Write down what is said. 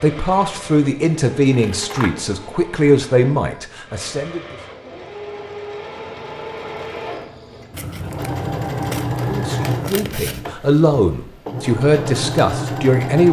They passed through the intervening streets as quickly as they might, ascended weeping, alone, as you heard discussed during any